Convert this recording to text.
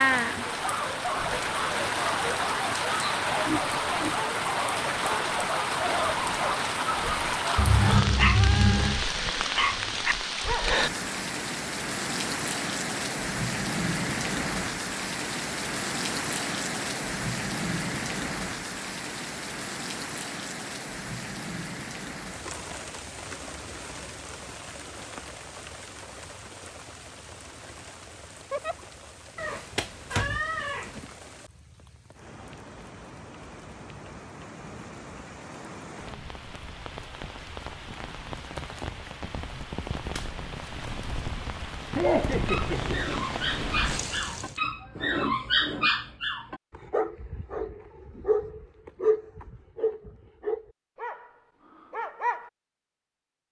(no speech)